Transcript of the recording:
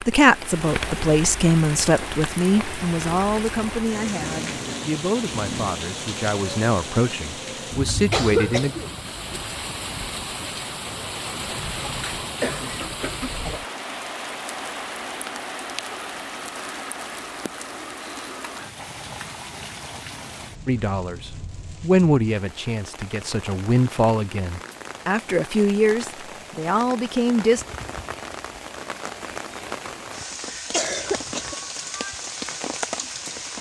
The cats about the place came and slept with me, and was all the company I had. The abode of my father's, which I was now approaching, was situated in a... $3. When would he have a chance to get such a windfall again? After a few years, they all became